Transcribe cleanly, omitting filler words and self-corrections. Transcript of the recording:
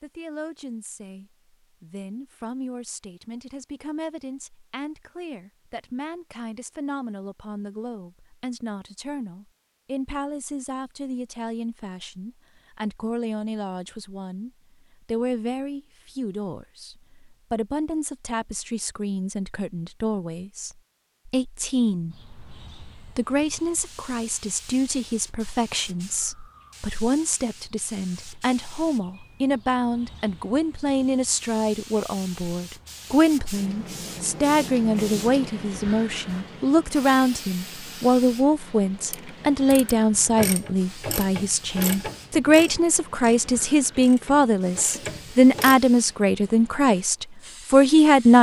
The theologians say, "Then, from your statement it has become evident and clear that mankind is phenomenal upon the globe, and not eternal. In palaces after the Italian fashion, and Corleone Lodge was one, there were very few doors, but abundance of tapestry screens and curtained doorways." 18. The greatness of Christ is due to his perfections. But one step to descend, and Homo in a bound and Gwynplaine in a stride were on board. Gwynplaine, staggering under the weight of his emotion, looked around him, while the wolf went and lay down silently by his chain. The greatness of Christ is his being fatherless. Then Adam is greater than Christ, for he had 9